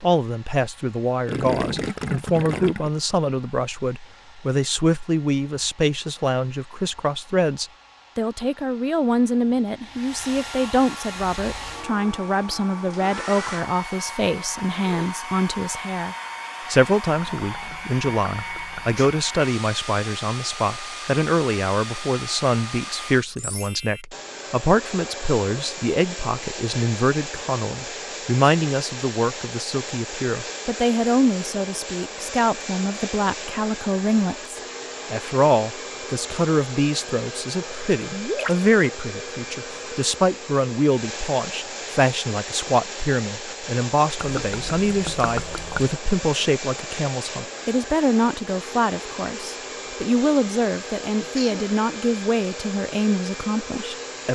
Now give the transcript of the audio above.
All of them pass through the wire gauze and form a group on the summit of the brushwood, where they swiftly weave a spacious lounge of crisscross threads. "They'll take our real ones in a minute. You see if they don't," said Robert, trying to rub some of the red ochre off his face and hands onto his hair. Several times a week, in July, I go to study my spiders on the spot at an early hour before the sun beats fiercely on one's neck. Apart from its pillars, the egg pocket is an inverted conoid, reminding us of the work of the silky Epeira. But they had only, so to speak, scalped them of the black calico ringlets. After all, this cutter of bees' throats is a very pretty creature, despite her unwieldy paunch, fashioned like a squat pyramid, and embossed on the base, on either side, with a pimple shaped like a camel's hump. It is better not to go flat, of course, but you will observe that Anthea did not give way till her aim was accomplished.